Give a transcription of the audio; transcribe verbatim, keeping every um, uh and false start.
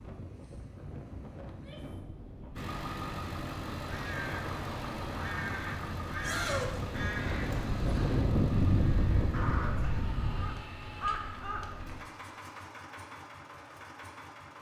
(no speech)